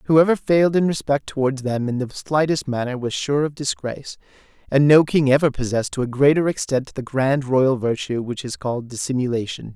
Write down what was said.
Whoever failed in respect towards them in the slightest manner was sure of disgrace, and no king ever possessed to a greater extent the grand royal virtue which is called dissimulation.